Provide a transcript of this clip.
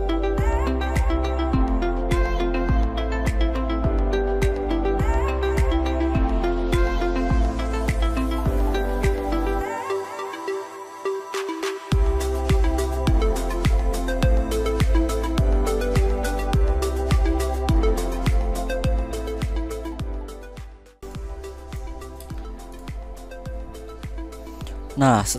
Nah,